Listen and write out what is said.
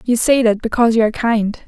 You say that because you are kind.